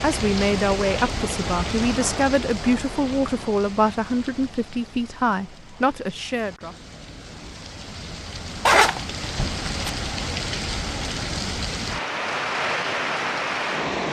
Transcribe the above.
As we made our way up the Sabaki, we discovered a beautiful waterfall about 150 feet high, not a sheer drop.